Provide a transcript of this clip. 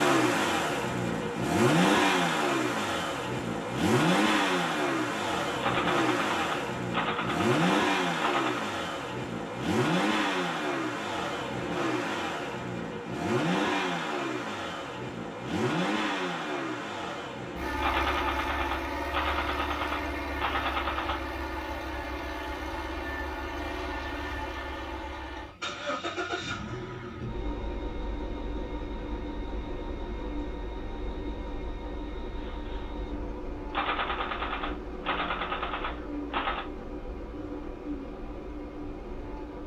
(no speech)